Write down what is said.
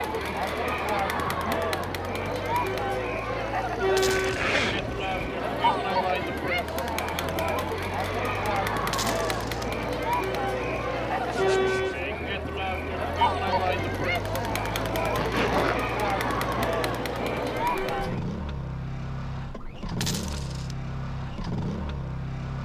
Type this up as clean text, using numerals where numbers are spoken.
(no speech)